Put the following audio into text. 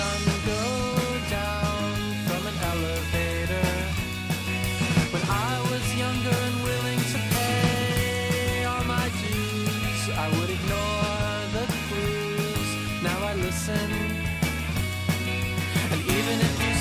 (no speech)